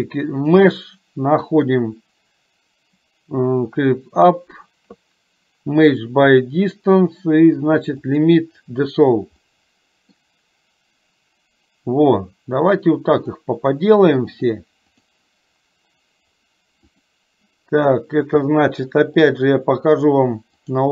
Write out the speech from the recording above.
Mesh, находим Creep Up, Mesh by Distance и значит Limit Dissolve. Вот, давайте вот так их поподелаем все. Так, это значит, опять же я покажу вам на